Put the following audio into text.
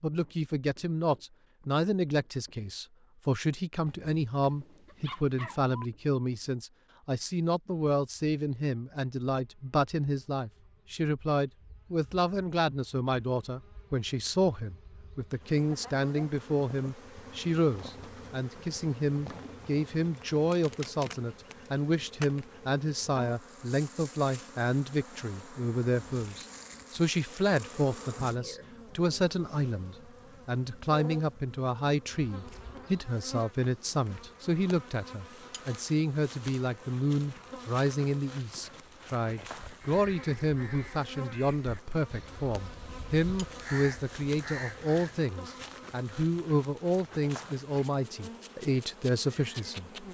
But look ye forget him not, neither neglect his case, for should he come to any harm, it would infallibly kill me, since I see not the world save in him and delight but in his life." She replied, "With love and gladness, O my daughter." When she saw him, with the King standing before him, she rose and, kissing him, gave him joy of the Sultanate and wished him and his sire length of life and victory over their foes. So she fled forth the palace to a certain island, and climbing up into a high tree, hid herself in its summit. So he looked at her, and seeing her to be like the moon rising in the east, cried, "Glory to him who fashioned yonder perfect form, him who is the creator of all things, and who over all things is almighty." Ate their sufficiency.